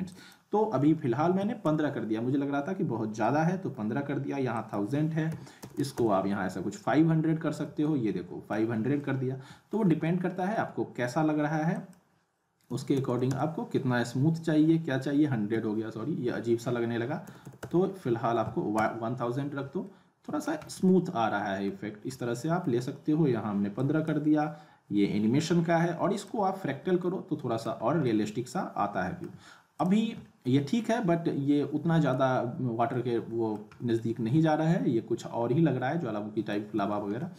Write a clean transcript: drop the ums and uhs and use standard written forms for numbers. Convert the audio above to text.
तो अभी फिलहाल मैंने 15 कर दिया, मुझे लग रहा था कि बहुत ज़्यादा है तो 15 कर दिया। यहाँ 1000 है, इसको आप यहाँ ऐसा कुछ 500 कर सकते हो, ये देखो 500 कर दिया। तो वो डिपेंड करता है आपको कैसा लग रहा है, उसके अकॉर्डिंग आपको कितना स्मूथ चाहिए, क्या चाहिए। 100 हो गया, सॉरी ये अजीब सा लगने लगा, तो फिलहाल आपको 1000 रख दो, थोड़ा सा स्मूथ आ रहा है इफेक्ट, इस तरह से आप ले सकते हो। यहाँ हमने 15 कर दिया, ये एनिमेशन का है, और इसको आप फ्रैक्टल करो तो थोड़ा सा और रियलिस्टिक सा आता है व्यू। अभी ये ठीक है, बट ये उतना ज़्यादा वाटर के वो नज़दीक नहीं जा रहा है, ये कुछ और ही लग रहा है, ज्वालामुखी टाइप लावा वगैरह।